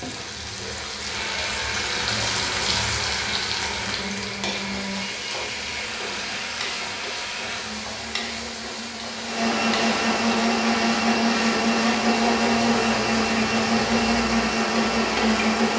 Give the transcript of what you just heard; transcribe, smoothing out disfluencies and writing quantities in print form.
(no speech)